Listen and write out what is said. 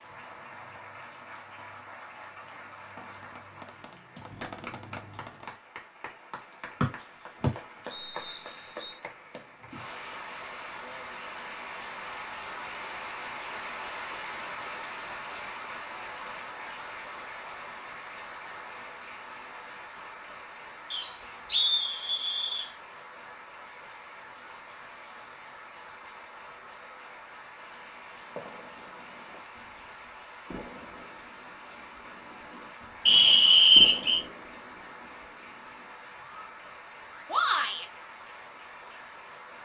(no speech)